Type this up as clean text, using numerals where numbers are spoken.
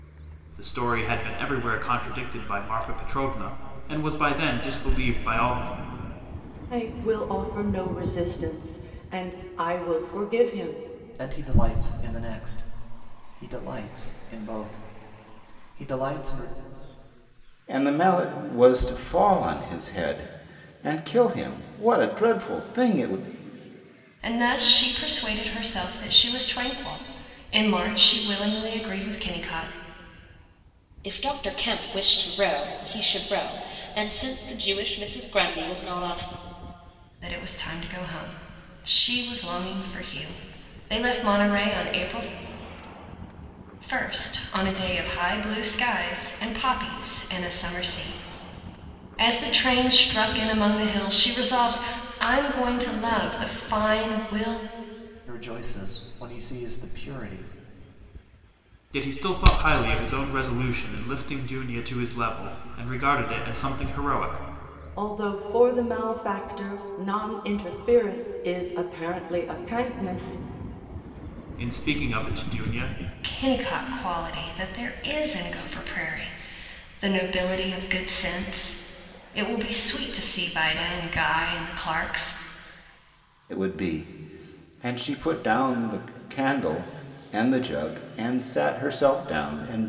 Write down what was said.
The story had been everywhere contradicted by Marfa Petrovna, and was by then disbelieved by all of them. I will offer no resistance, and I will forgive him. And he delights in the next. He delights in both. He delights in... And the mallet was to fall on his head and kill him. What a dreadful thing it would be. And thus she persuaded herself that she was tranquil. In March she willingly agreed with Kennicott. If Dr. Kemp wished to row, he should row, and since the Jewish Mrs. Grundy was not on... That it was time to go home. She was longing for Hugh. They left Monterey on April 1st, on a day of high blue skies and poppies and a summer sea. As the train struck in among the hills, she resolved, I'm going to love the fine will... He rejoices when he sees the purity. Yet he still thought highly of his own resolution in lifting Dunia to his level, and regarded it as something heroic. Although for the malefactor, non-interference is apparently a kindness. In speaking of it to Dunia, Kennicott quality that there is in Gopher Prairie, the nobility of good sense. It will be sweet to see Vida and Guy and the Clarks. It would be. And she put down the candle and the jug and sat herself down and